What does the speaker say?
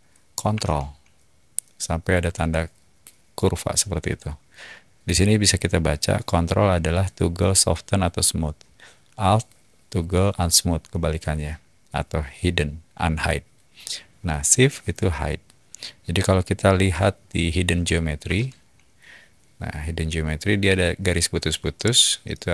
kontrol sampai ada tanda kurva seperti itu. Di sini bisa kita baca kontrol adalah toggle soften atau smooth, alt toggle unsmooth kebalikannya, atau hidden unhide. Nah, shift itu hide. Jadi kalau kita lihat di hidden geometry, nah hidden geometry dia ada garis putus-putus, itu